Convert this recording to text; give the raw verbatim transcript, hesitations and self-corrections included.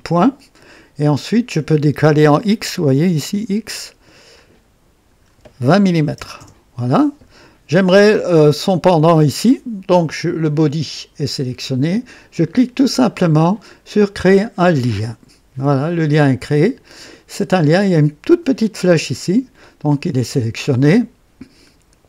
point. Et ensuite, je peux décaler en X, vous voyez ici, X, vingt millimètres. Voilà. J'aimerais euh, son pendant ici, donc je, le body est sélectionné. Je clique tout simplement sur créer un lien. Voilà, le lien est créé. C'est un lien, il y a une toute petite flèche ici, donc il est sélectionné.